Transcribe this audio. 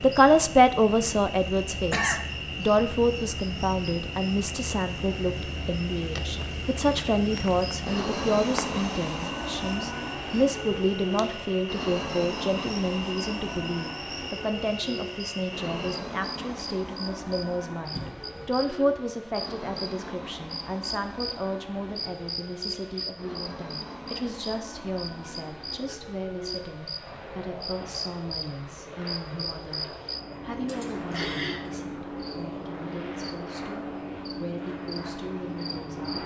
The color spread oversaw Edward's face. Dorriforth was confounded, and Mr. Sandford looked enraged. With such friendly thoughts, and with the purest intentions, Miss Woodley did not fail to give both gentlemen reason to believe a contention of this nature was the actual state of Miss Milner's mind. Dorriforth was affected at the description, and Sandford urged more than ever the necessity of losing time. "It was just here," he said, "just where we're sitting, that I first saw my Miss." He murmured. "Have you ever wondered," he said, "where candidates goes to, where they goes to when they goes out?